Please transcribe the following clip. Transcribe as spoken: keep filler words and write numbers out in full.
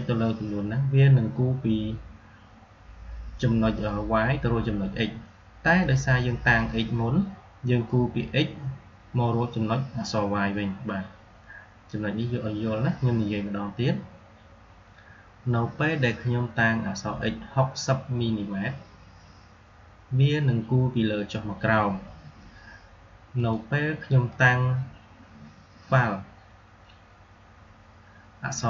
từ lời của luôn năng viên đừng cú vì chùm nói ở y rồi chùm nói x tái để sai dương tăng x muốn dương cú bị x mô rồi chùm nói so y mình và chùm nói như vậy vô nát nhưng gì mà đòn tiếp nấu pe để nhôm tăng ở so x học sub mm viên đừng cú vì lời cho một cầu nấu pe nhôm tăng vào à so